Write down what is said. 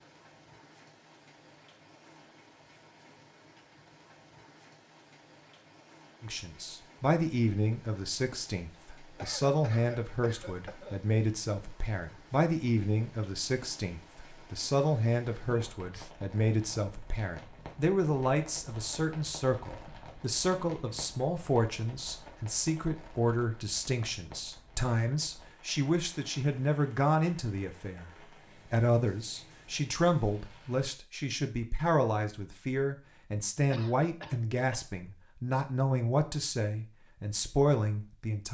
By the evening of the 16th the subtle hand of Hurstwood had made itself apparent. They were the lights of a certain circle, the circle of small fortunes and secret order distinctions. At times she wished that she had never gone into the affair. At others she trembled lest she should be paralyzed with fear and stand white and gasping, not knowing what to say, and spoiling the entire affair.